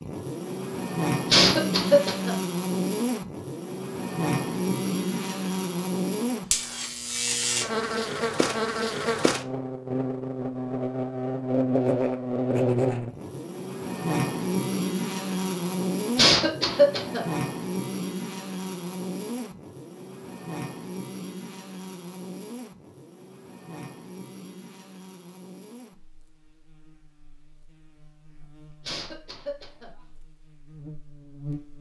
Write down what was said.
(no speech)